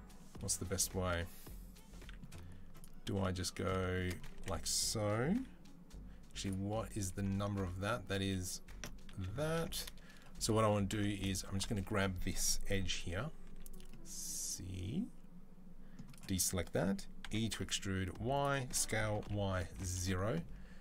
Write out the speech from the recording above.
What's the best way? Do I just go like so? Actually, what is the number of that? That is that. So what I want to do is I'm just going to grab this edge here. C. Deselect that. E to extrude Y. Scale Y 0.